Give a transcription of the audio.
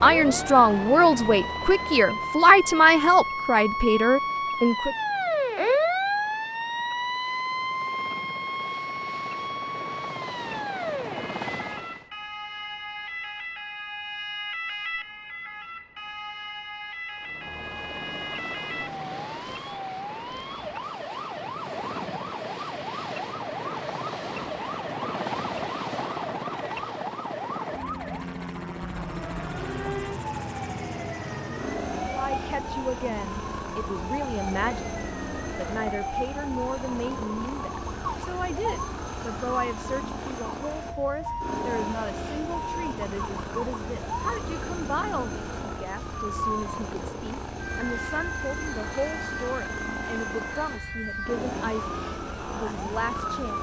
Iron strong, world's weight, quick ear, fly to my help, cried Peter in quick. Catch you again. It was really a magic trick, but neither Peter nor the maiden knew that. So I did it. But though I have searched through the whole forest, there is not a single tree that is as good as this. How did you come by all these? He gasped as soon as he could speak, and the son told him the whole story, and of the promise he had given Isaac. It was his last chance.